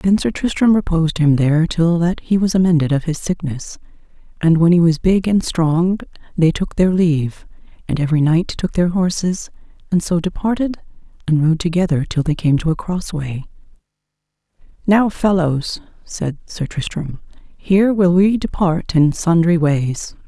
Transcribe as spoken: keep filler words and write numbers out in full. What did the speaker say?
Then Sir Tristram reposed him there till that he was amended of his sickness. And when he was big and strong, they took their leave, and every knight took their horses, and so departed, and rode together till they came to a crossway. "Now, fellows," said Sir Tristram, "here will we depart in sundry ways.